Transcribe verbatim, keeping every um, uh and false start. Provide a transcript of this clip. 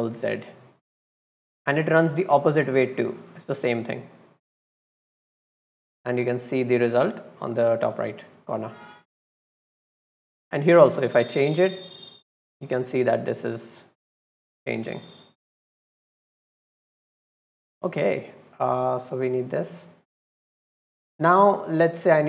Z, and it runs the opposite way too. It's the same thing, and you can see the result on the top right corner. And here also, if I change it, you can see that this is changing. Okay, uh, so we need this. Now let's say I